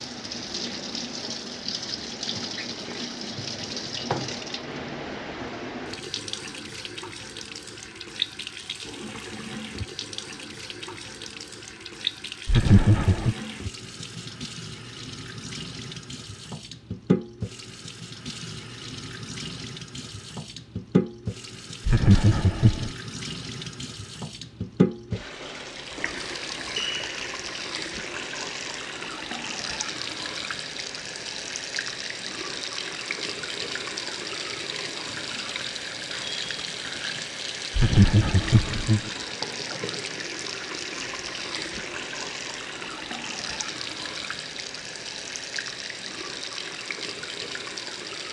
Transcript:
(no speech)